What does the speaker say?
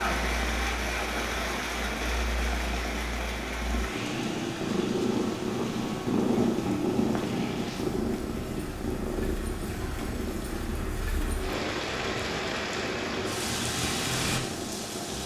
(no speech)